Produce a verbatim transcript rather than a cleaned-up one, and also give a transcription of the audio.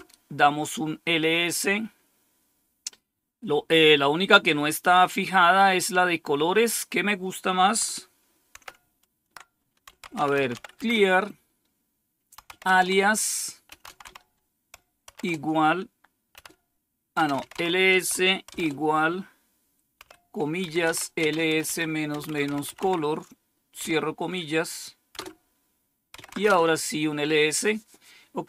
damos un L S. Lo, eh, la única que no está fijada es la de colores. ¿Qué me gusta más? A ver, clear, alias, igual, ah no, ls igual, comillas, ls menos menos color, cierro comillas, y ahora sí un ls. Ok,